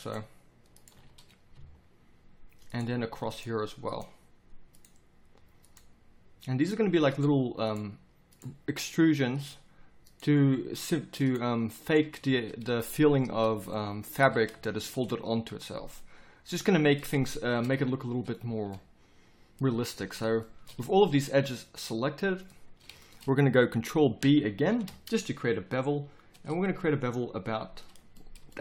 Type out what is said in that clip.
and then across here as well. And these are going to be like little extrusions to fake the feeling of fabric that is folded onto itself. It's just going to make things make it look a little bit more realistic. So with all of these edges selected, we're going to go Control B again just to create a bevel, and we're going to create a bevel about